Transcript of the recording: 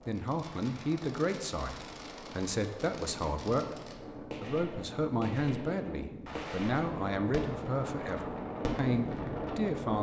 Then Halfman heaved a great sigh and said that was hard work. The rope has hurt my hands badly, but now I am rid of her forever. Saying, "Dear father,